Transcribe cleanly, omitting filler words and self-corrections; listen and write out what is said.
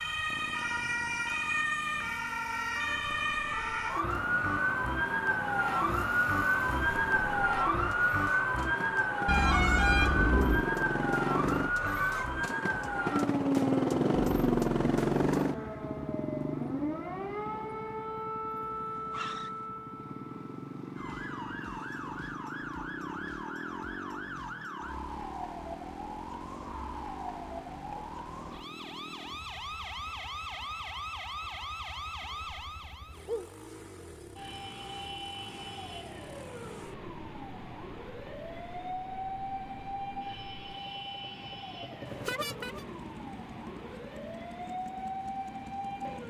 (no speech)